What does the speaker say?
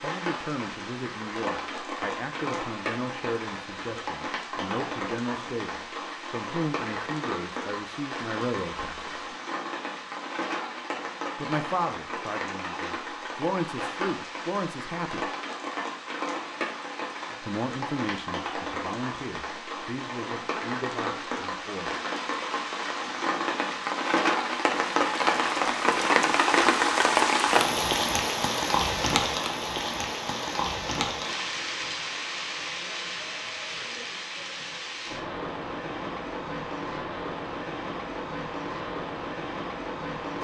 Having determined to visit New York, I acted upon General Sheridan's suggestion and wrote to General Slater, from whom in a few days I received my railroad passes. "But my father," cried Lorenzo, "Florence is free! Florence is happy!" For more information, and to volunteer, please visit LibriVox.org.